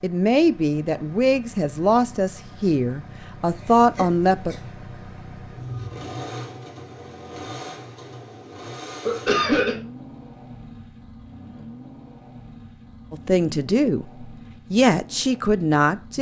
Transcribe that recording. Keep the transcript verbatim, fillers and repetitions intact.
It may be that Wiggs has lost us here. A thought on leopard. thing to do. Yet she could not